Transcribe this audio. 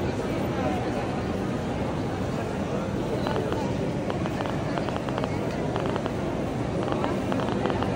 (no speech)